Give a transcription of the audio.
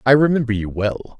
I remember you well.